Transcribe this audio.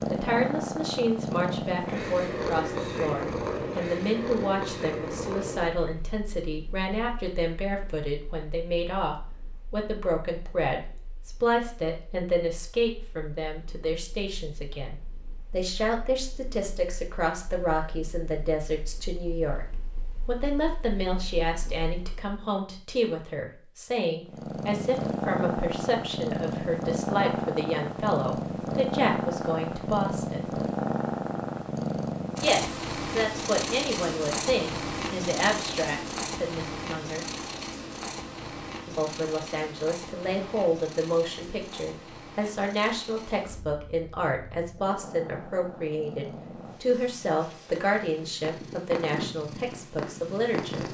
The tireless machines marched back and forth across the floor, and the men who watched them with suicidal intensity ran after them barefooted when they made off with the broken thread, spliced it, and then escaped from them to their stations again. They shout their statistics across the Rockies and the deserts to New York. When they left the mill she asked Annie to come home to tea with her, saying, as if from a perception of her dislike for the young fellow, that Jack was going to Boston. "Yes, that's what any one would think, in the abstract," said Mrs. Munger. For Los Angeles to lay hold of the motion picture as our national text book in art as Boston appropriated to herself the guardianship of the national text books of literature.